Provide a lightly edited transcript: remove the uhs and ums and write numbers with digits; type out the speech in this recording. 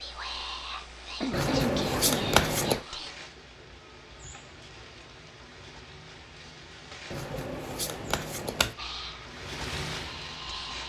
(no speech)